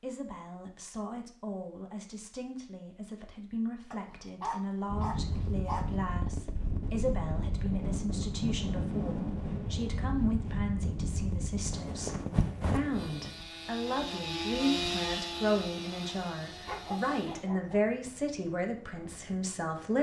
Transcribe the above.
Isabel saw it all as distinctly as if it had been reflected in a large, clear glass. Isabel had been at this institution before. She had come with Pansy to see the sisters. Found a lovely green plant growing in a jar, right in the very city where the prince himself lived.